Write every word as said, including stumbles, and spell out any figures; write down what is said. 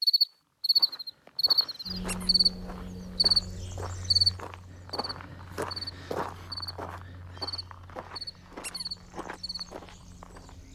(no speech)